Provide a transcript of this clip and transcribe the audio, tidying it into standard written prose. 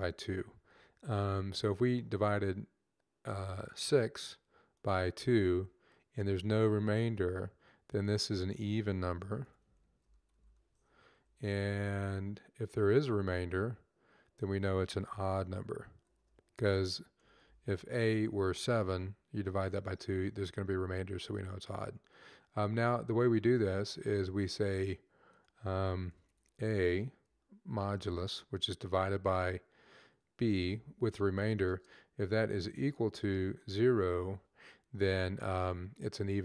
by 2. So if we divided 6 by 2 and there's no remainder, then this is an even number. And if there is a remainder, then we know it's an odd number. Because if A were 7, you divide that by 2, there's going to be a remainder, so we know it's odd. Now, the way we do this is we say A modulus, which is divided by B with the remainder. If that is equal to 0, then it's an even